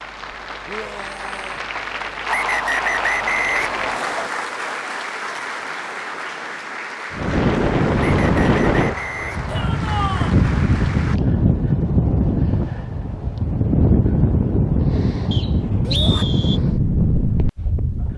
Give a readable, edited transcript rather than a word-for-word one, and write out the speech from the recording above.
(no speech)